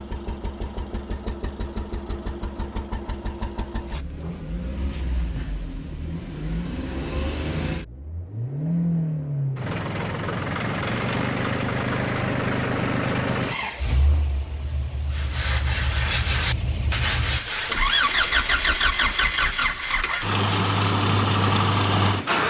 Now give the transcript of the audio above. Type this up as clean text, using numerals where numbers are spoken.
(no speech)